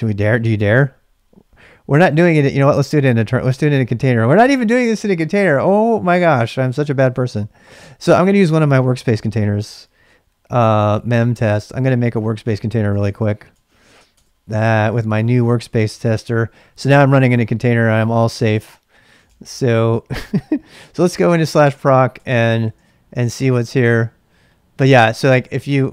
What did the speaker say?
Do we dare? Do you dare? We're not doing it. You know what? Let's do it in a let's do it in a container. We're not even doing this in a container. Oh my gosh, I'm such a bad person. So I'm going to use one of my workspace containers. Mem test. I'm going to make a workspace container really quick. With my new workspace tester. So now I'm running in a container. I'm all safe. So, so let's go into /proc and see what's here. But yeah, so like if you